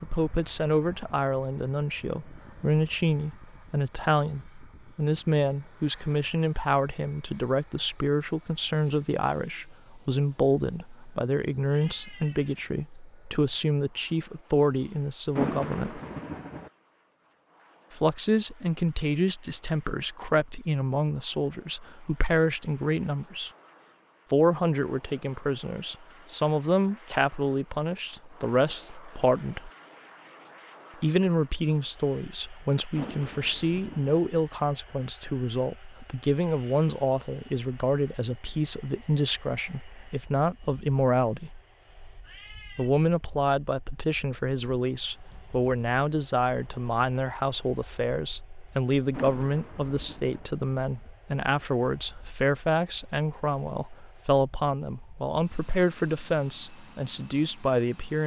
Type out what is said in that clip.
the Pope had sent over to Ireland a nuncio, Rinuccini, an Italian, and this man, whose commission empowered him to direct the spiritual concerns of the Irish, was emboldened by their ignorance and bigotry to assume the chief authority in the civil government. Fluxes and contagious distempers crept in among the soldiers, who perished in great numbers. 400 were taken prisoners, some of them capitally punished, the rest pardoned. Even in repeating stories, whence we can foresee no ill consequence to result, the giving of one's author is regarded as a piece of indiscretion, if not of immorality. The women applied by petition for his release, but were now desired to mind their household affairs and leave the government of the state to the men, and afterwards Fairfax and Cromwell fell upon them while unprepared for defense and seduced by the appearance